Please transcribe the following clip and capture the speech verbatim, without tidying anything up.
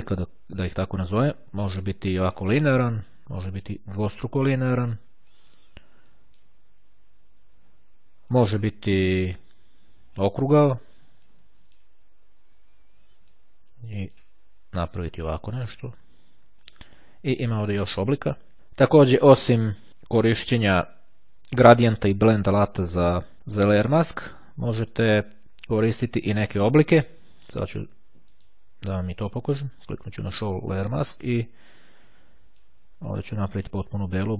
kada, da ih tako nazove, može biti ovako linearan, može biti dvostruko linearan, može biti okrugav i napraviti ovako nešto. I ima ovdje još oblika. Također, osim korišćenja gradijenta i blend alata za, za layer mask, možete koristiti i neke oblike. Sad ću da vam i to pokažem. Kliknut ću na show layer mask i ovdje ću napraviti potpuno belu